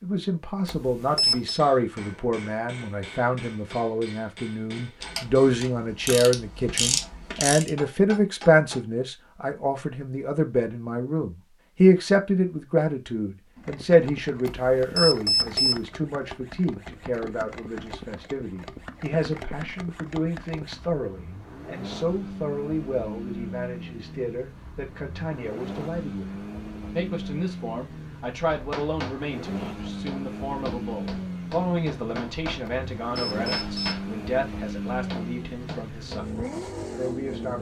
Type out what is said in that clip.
It was impossible not to be sorry for the poor man when I found him the following afternoon, dozing on a chair in the kitchen, and in a fit of expansiveness I offered him the other bed in my room. He accepted it with gratitude, and said he should retire early, as he was too much fatigued to care about religious festivity. He has a passion for doing things thoroughly, and so thoroughly well did he manage his theatre that Catania was delighted with him. Vanquished in this form, I tried what alone remained to me, to assume the form of a bull. Following is the lamentation of Antigone over Oedipus, when death has at last relieved him from his suffering.